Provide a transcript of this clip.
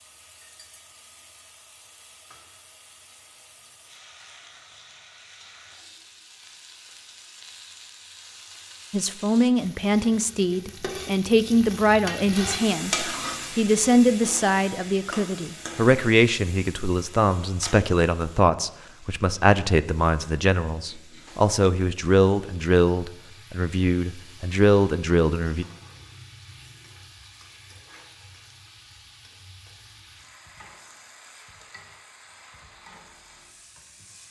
His foaming and panting steed, and taking the bridle in his hand, he descended the side of the acclivity. For recreation he could twiddle his thumbs and speculate on the thoughts which must agitate the minds of the generals. Also he was drilled and drilled and reviewed, and drilled and drilled and reviewed.